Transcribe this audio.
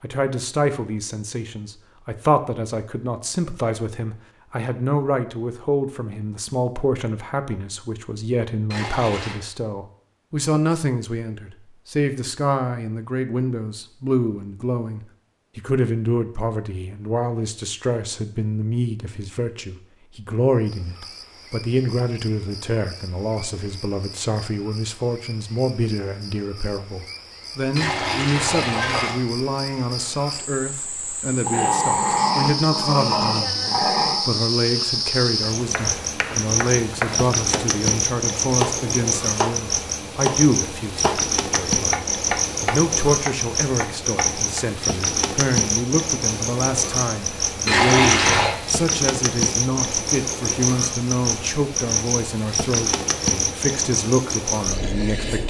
I tried to stifle these sensations. I thought that as I could not sympathize with him, I had no right to withhold from him the small portion of happiness which was yet in my power to bestow. We saw nothing as we entered, save the sky and the great windows, blue and glowing. He could have endured poverty, and while this distress had been the meed of his virtue, he gloried in it. But the ingratitude of the Turk and the loss of his beloved Safie were misfortunes more bitter and irreparable. Then we knew suddenly that we were lying on a soft earth, and that we had stopped. We had not thought of it, but our legs had carried our wisdom, and our legs had brought us to the uncharted forest against our will. I do refuse it, I replied. No torture shall ever extort consent from you. Turn, we looked at them for the last time. The rage, such as it is not fit for humans to know, choked our voice in our throat. He fixed his look upon us in the expectation